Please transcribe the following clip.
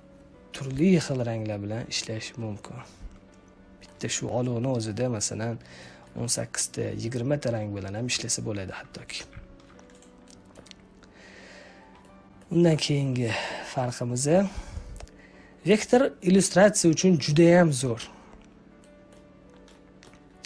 turli xil ranglar bilan ishlash mumkin. Bitta shu olovni o'zida masalan 18 ta, 20 ta rang bilan ham ishlasa bo'ladi hattoki. Undan keyingi farqimiz vektor illyustratsiya uchun juda ham zo'r.